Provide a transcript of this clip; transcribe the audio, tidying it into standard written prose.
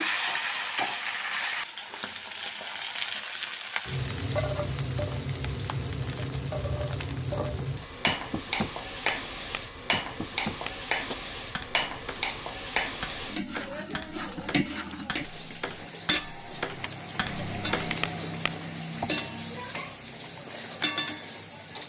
(no speech)